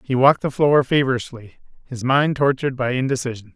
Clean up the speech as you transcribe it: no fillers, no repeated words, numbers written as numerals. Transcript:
He walked the floor feverishly, his mind tortured by indecision.